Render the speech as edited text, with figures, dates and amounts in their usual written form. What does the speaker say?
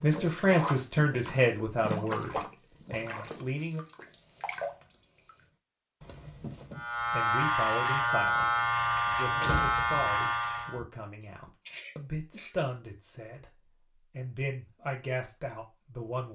Mr. Francis turned his head without a word, and we followed in silence, just as the stars were coming out. A bit stunned, it said, and then I gasped out the one